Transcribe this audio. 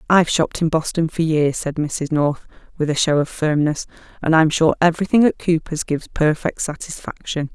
"I've shopped in Boston for years," said Mrs. North with a show of firmness, "and I'm sure everything at Cooper's gives perfect satisfaction."